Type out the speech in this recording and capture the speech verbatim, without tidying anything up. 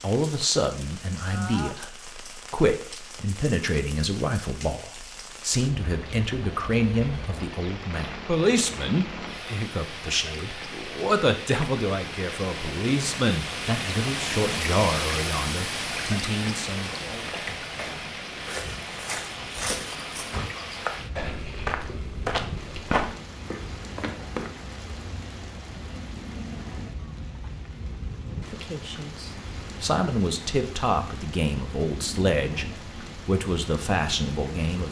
All of a sudden, an idea, quick and penetrating as a rifle ball, seemed to have entered the cranium of the old man. Policeman? Hiccuped the shade. What the devil do I care for a policeman? That little short jar over yonder contains some... Simon was tip-top at the game of Old Sledge, which was the fashionable game of